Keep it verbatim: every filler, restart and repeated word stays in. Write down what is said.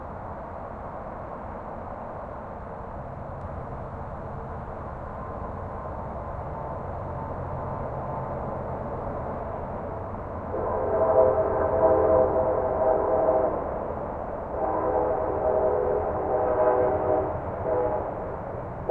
(no speech)